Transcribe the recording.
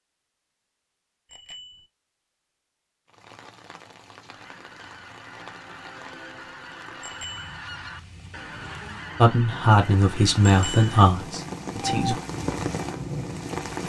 Sudden hardening of his mouth and eyes, teased